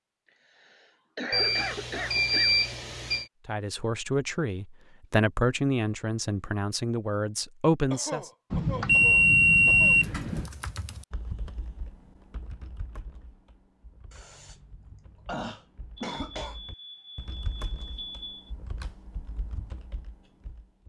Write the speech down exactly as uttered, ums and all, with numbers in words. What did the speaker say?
tied his horse to a tree, then approaching the entrance and pronouncing the words, "Open sesame."